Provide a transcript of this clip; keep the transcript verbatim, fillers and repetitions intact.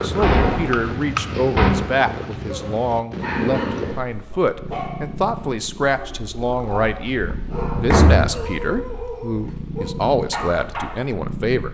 Slowly Peter reached over his back with his long left hind foot and thoughtfully scratched his long right ear. "Visit?" asked Peter, who is always glad to do anyone a favor.